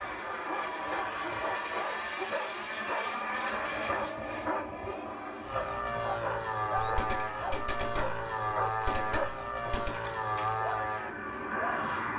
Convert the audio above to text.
(no speech)